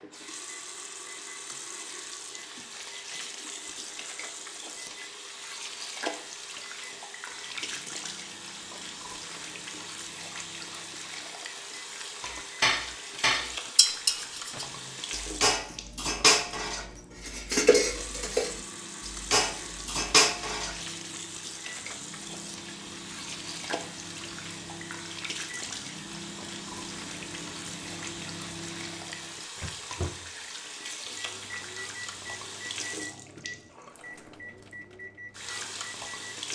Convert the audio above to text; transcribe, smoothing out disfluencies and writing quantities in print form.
(no speech)